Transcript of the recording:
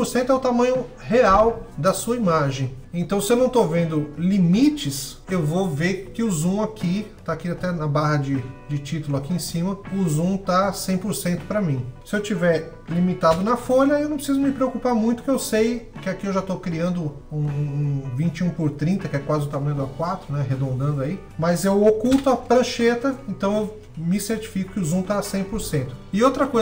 100% é o tamanho real da sua imagem. Então, se eu não estou vendo limites, eu vou ver que o zoom aqui, tá aqui até na barra de título aqui em cima, o zoom tá 100% para mim. Se eu tiver limitado na folha, eu não preciso me preocupar muito, que eu sei que aqui eu já estou criando um 21×30, que é quase o tamanho do A4, né, arredondando aí. Mas eu oculto a prancheta, então eu me certifico que o zoom tá 100%. E outra coisa